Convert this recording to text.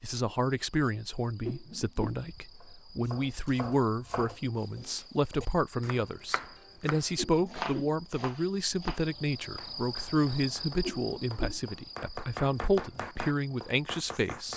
"This is a hard experience, Hornby," said Thorndyke, when we three were, for a few moments, left apart from the others; and as he spoke, the warmth of a really sympathetic nature broke through his habitual impassivity. I found Polton peering with anxious face